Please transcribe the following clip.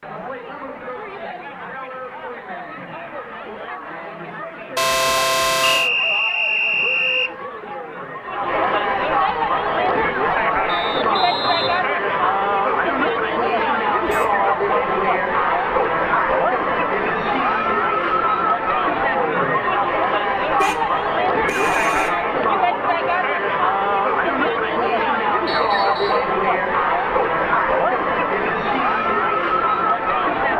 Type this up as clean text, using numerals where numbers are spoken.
(no speech)